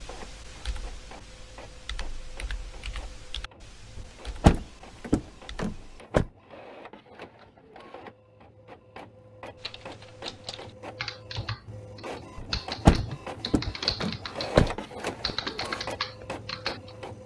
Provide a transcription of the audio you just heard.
(no speech)